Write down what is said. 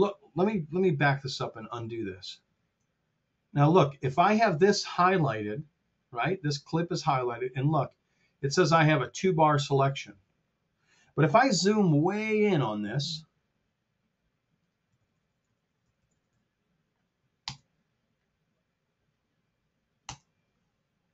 look, let me back this up and undo this. Now look, if I have this highlighted, right? This clip is highlighted, and look, it says I have a 2-bar selection. But if I zoom way in on this,